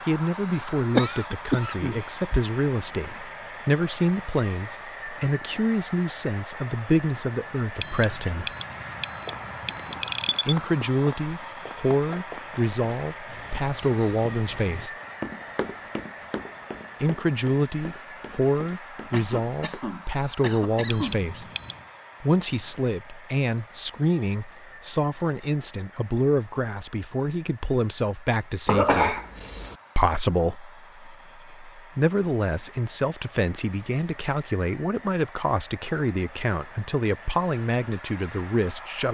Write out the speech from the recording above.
He had never before looked at the country except as real estate, never seen the plains, and a curious new sense of the bigness of the earth oppressed him. Incredulity, horror, resolve passed over Waldron's face. Incredulity, horror, resolve passed over Waldron's face. Once he slipped and, screaming, saw for an instant a blur of grass before he could pull himself back to safety. Possible. Nevertheless, in self-defense he began to calculate what it might have cost to carry the account until the appalling magnitude of the risk shut